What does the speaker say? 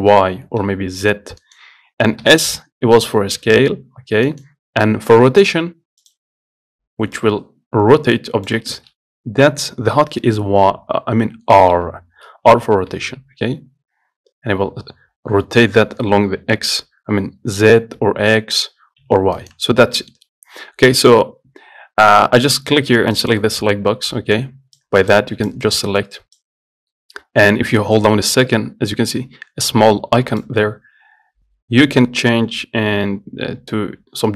Y or maybe Z. And S, it was for a scale, okay? And for rotation, which will rotate objects, that's the hotkey is R. R for rotation, okay? And it will rotate that along the X, Z or X or Y. So that's it. Okay, so I just click here and select the select box, okay? By that, you can just select. And if you hold down a second, as you can see, a small icon there, you can change and to some